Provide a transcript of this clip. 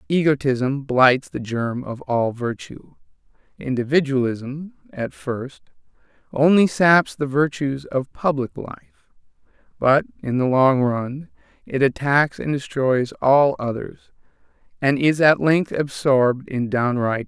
Egotism blights the germ of all virtue. Individualism, at first, only saps the virtues of public life, but in the long run, it attacks and destroys all others, and is at length absorbed in downright